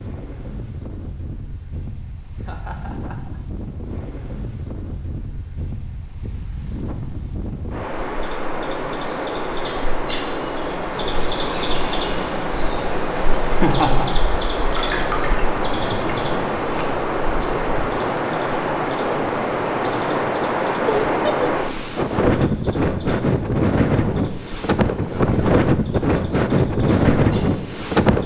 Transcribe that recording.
(no speech)